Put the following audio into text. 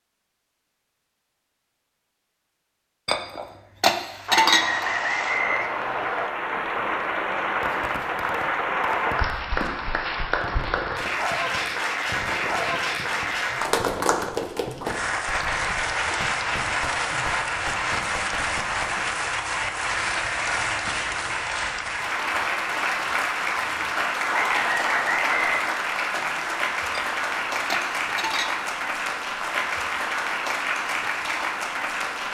(no speech)